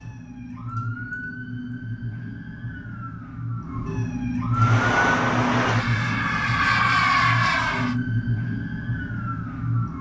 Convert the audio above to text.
(no speech)